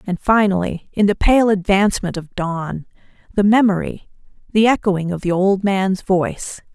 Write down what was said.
And finally, in the pale advancement of dawn, the memory, the echoing of the old man's voice,